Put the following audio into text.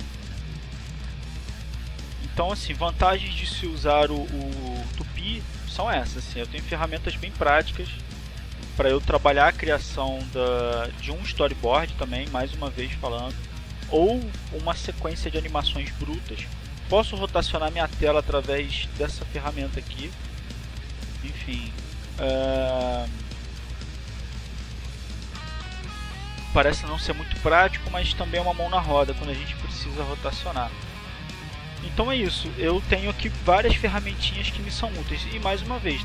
Então, assim, vantagens de se usar o Tupi são essas. Assim, eu tenho ferramentas bem práticas para eu trabalhar a criação de um storyboard também, mais uma vez falando, ou uma sequência de animações brutas. Posso rotacionar minha tela através dessa ferramenta aqui. Enfim, parece não ser muito prático, mas também é uma mão na roda quando a gente precisa rotacionar. Então é isso, eu tenho aqui várias ferramentinhas que me são úteis. E mais uma vez,